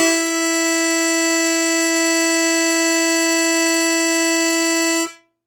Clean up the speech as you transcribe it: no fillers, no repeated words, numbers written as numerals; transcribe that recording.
(no speech)